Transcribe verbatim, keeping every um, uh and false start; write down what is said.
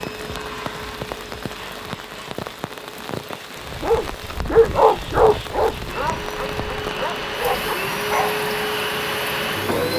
(no speech)